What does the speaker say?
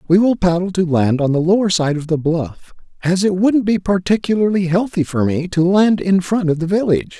We will paddle to land on the lower side of the bluff, as it wouldn't be particularly healthy for me to land in front of the village.